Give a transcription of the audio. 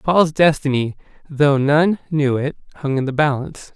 Paul's destiny, though none knew it, hung in the balance.